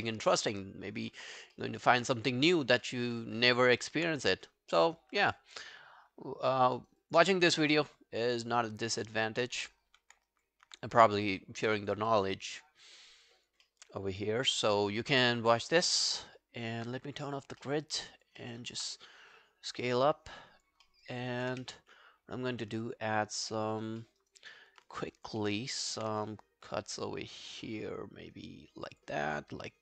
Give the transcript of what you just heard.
interesting. Maybe you're going to find something new that you never experienced it. So yeah, watching this video is not a disadvantage. I'm probably sharing the knowledge over here, so you can watch this. And let me turn off the grid and just scale up. And what I'm going to do, add some cuts over here, maybe like that, like